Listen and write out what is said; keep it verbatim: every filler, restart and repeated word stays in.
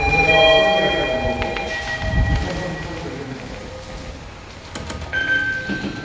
(no speech)